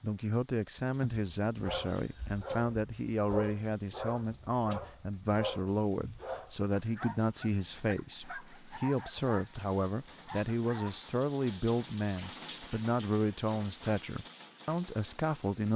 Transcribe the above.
Don Quixote examined his adversary, and found that he already had his helmet on and visor lowered, so that he could not see his face. He observed, however, that he was a sturdily built man, but not very tall in stature. He found a scaffold in